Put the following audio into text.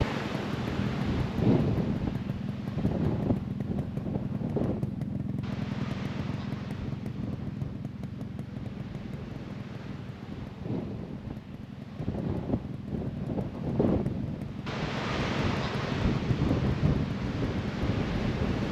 (no speech)